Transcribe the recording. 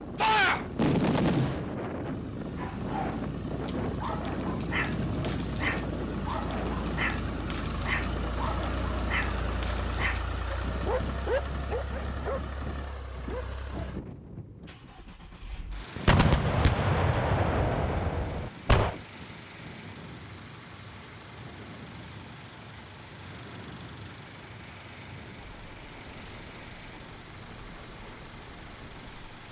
Fire!